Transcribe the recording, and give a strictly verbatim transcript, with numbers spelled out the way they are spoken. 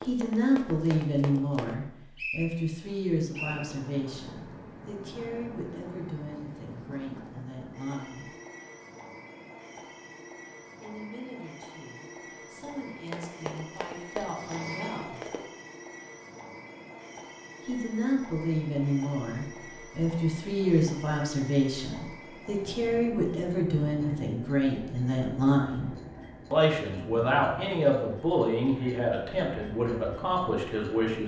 He did not believe anymore, after three years of observation, that Carrie would ever do anything great in that line. In a minute or two, someone asked me if I felt unwell. He did not believe anymore, after three years of observation, that Carrie would ever do anything great in that line. Without any of the bullying he had attempted, would have accomplished his wishes